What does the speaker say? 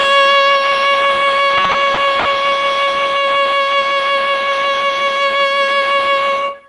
(no speech)